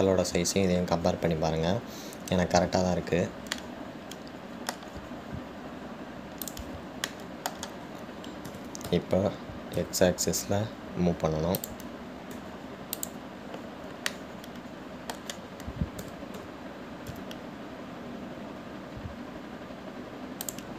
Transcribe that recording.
அதோட சைஸையும் இதையும் கம்பேர் பண்ணி பாருங்கள். எனக்கு கரெக்டாக தான் இருக்குது. இப்போ எக்ஸ் ஆக்சிஸில் மூவ் பண்ணணும்.